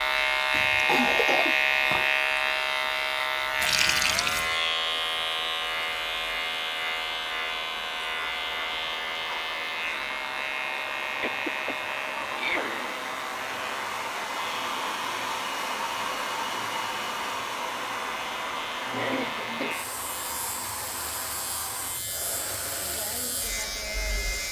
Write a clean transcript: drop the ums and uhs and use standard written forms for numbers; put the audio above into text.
(no speech)